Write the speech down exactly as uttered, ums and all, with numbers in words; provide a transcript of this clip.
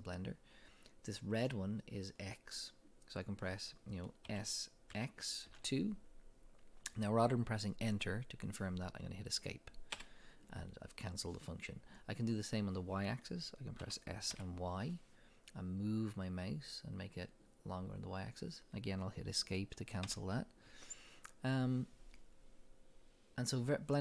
Blender. This red one is X, so I can press, you know, S X two. Now rather than pressing enter to confirm that, I'm going to hit escape, and I've cancelled the function. I can do the same on the Y axis. I can press S and Y and move my mouse and make it longer on the Y axis. Again, I'll hit escape to cancel that. Um, and so Blender